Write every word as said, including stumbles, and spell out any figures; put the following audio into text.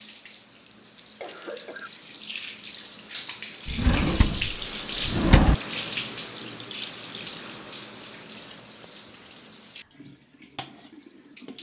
(no speech)